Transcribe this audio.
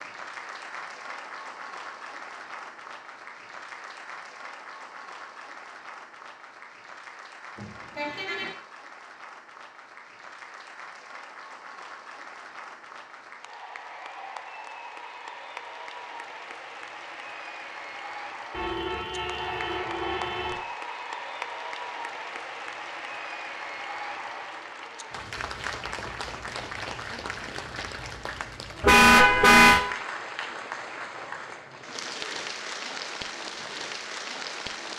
(no speech)